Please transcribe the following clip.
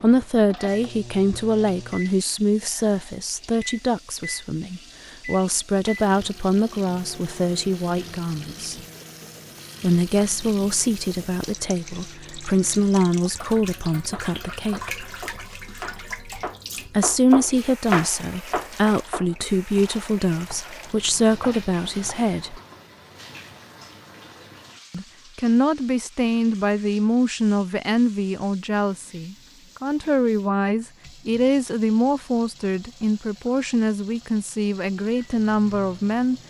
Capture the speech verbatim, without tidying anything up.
On the third day he came to a lake on whose smooth surface thirty ducks were swimming, while spread about upon the grass were thirty white garments. When the guests were all seated about the table, Prince Milan was called upon to cut the cake. As soon as he had done so, out flew two beautiful doves, which circled about his head. Cannot be stained by the emotion of envy or jealousy. Contrariwise, it is the more fostered in proportion as we conceive a greater number of men